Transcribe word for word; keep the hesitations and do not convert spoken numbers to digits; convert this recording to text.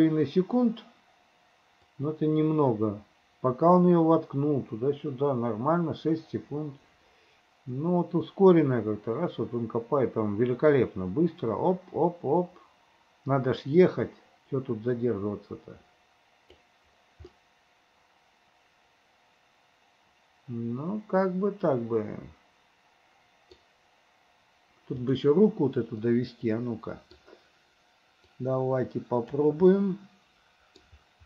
секунд, но это немного. Пока он ее воткнул туда-сюда, нормально, шесть секунд. Ну вот ускоренная как-то, раз, вот он копает там великолепно, быстро, оп, оп, оп. Надо ж ехать, что тут задерживаться-то. Ну, как бы так бы. Тут бы еще руку вот эту довести, а ну-ка. Давайте попробуем.